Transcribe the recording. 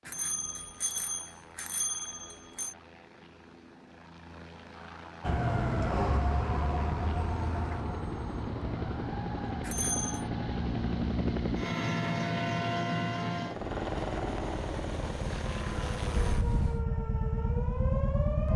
(no speech)